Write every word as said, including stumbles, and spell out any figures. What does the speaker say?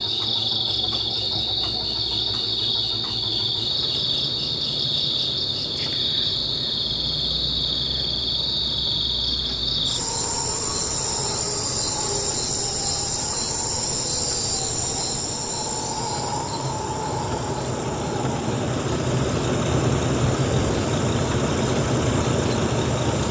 (no speech)